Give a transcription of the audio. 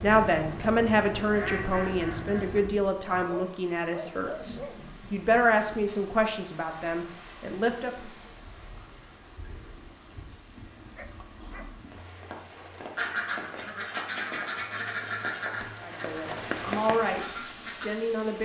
Now then, come and have a turn at your pony and spend a good deal of time looking at his hurts. You'd better ask me some questions about them and lift up. I'm all right. Standing on a big